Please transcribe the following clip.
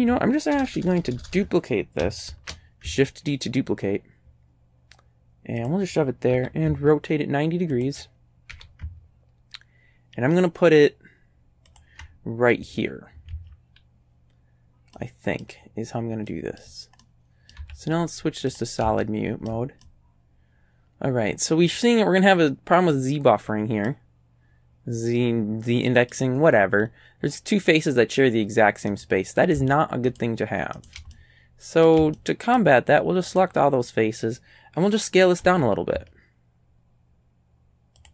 You know, I'm just actually going to duplicate this. Shift D to duplicate. And we'll just shove it there and rotate it 90 degrees. And I'm going to put it right here. I think is how I'm going to do this. So now let's switch this to solid mode. Alright, so we're seeing that we're going to have a problem with Z buffering here. Z indexing, whatever. There's two faces that share the exact same space. That is not a good thing to have. So to combat that, we'll just select all those faces and we'll just scale this down a little bit.